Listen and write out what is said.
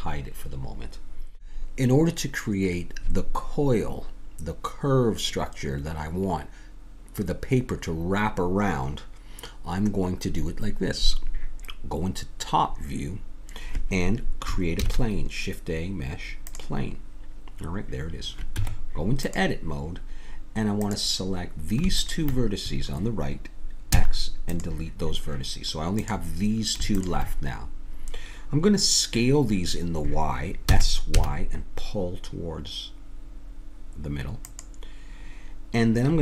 hide it for the moment. In order to create the coil, the curve structure that I want for the paper to wrap around, I'm going to do it like this. Go into top view and create a plane. Shift A, mesh, plane. All right, there it is. Go into edit mode, and I want to select these two vertices on the right, X, and delete those vertices. So I only have these two left now. I'm going to scale these in the Y, S, Y, and pull towards the middle. And then I'm going